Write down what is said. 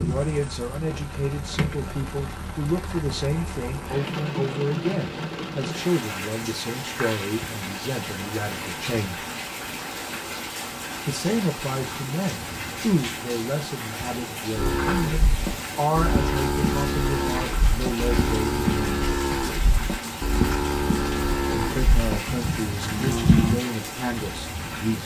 The audience are uneducated, simple people who look for the same thing over and over again, as children love the same story and resent any radical change. The same applies to men, who, though less in the habit of wearing opinion, are, as has been often remarked, no less great men. The fertile country is rich in the rain of canvas,